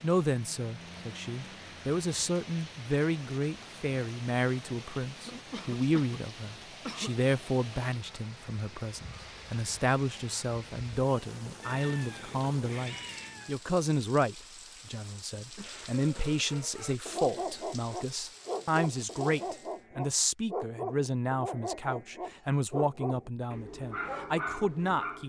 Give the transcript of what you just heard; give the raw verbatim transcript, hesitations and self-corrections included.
"Know then, sir," said she, "there was a certain very great fairy married to a prince, who wearied of her. She therefore banished him from her presence, and established herself and daughter in an island of calm delight." "Your cousin is right," the general said, "and impatience is a fault, Malchus. Times is great." And the speaker had risen now from his couch, and was walking up and down the tent. "I could not keep